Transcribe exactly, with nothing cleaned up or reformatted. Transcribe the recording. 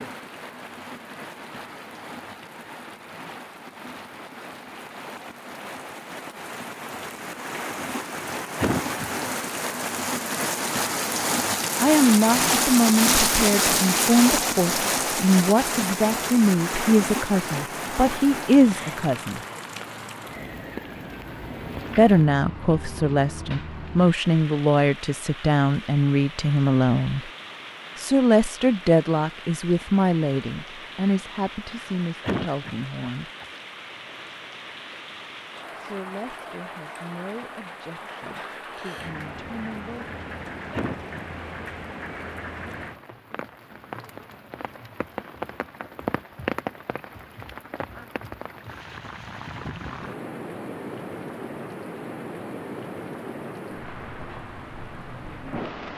I am not at the moment prepared to inform the court in what exactly move he is a cousin, but he is a cousin. Better now, quoth Sir Leicester, motioning the lawyer to sit down and read to him alone. Sir Leicester Dedlock is with my lady, and is happy to see Mister Tulkinghorn. Sir Leicester has no objection to an interminable...